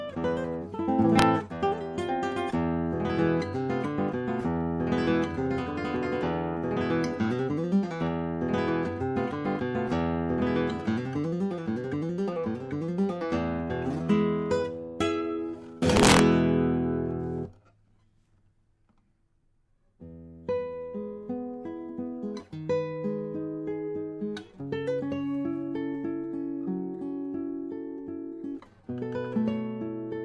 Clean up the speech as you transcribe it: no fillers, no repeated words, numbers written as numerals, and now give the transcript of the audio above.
(no speech)